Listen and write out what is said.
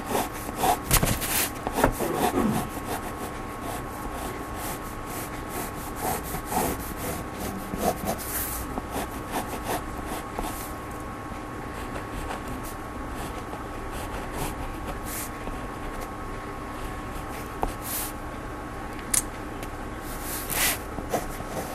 (no speech)